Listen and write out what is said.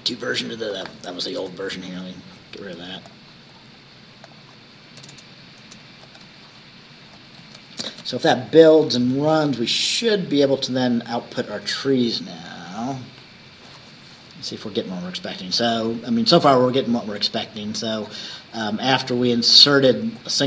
2 version to that was the old version here. Let me get rid of that. So if that builds and runs, we should be able to then output our trees now. Let's see if we're getting what we're expecting. So, I mean, so far we're getting what we're expecting. So after we inserted a single